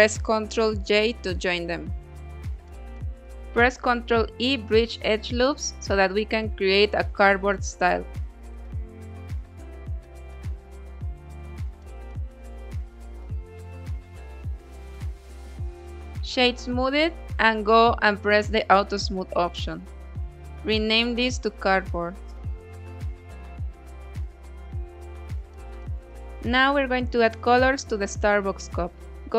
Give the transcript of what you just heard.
Press Ctrl J to join them. Press Ctrl E Bridge Edge Loops so that we can create a cardboard style. Shade Smooth it and go and press the Auto Smooth option. Rename this to Cardboard. Now we're going to add colors to the Starbucks cup.